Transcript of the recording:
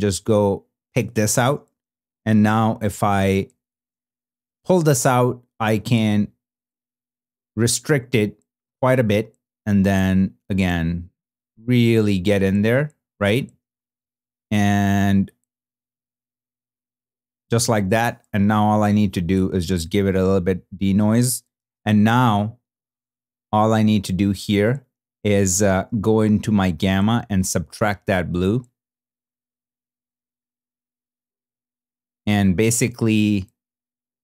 just go pick this out. And now if I pull this out, I can restrict it quite a bit. And then again, really get in there, right? And just like that. And now all I need to do is just give it a little bit denoise. And now all I need to do here is go into my gamma and subtract that blue. And basically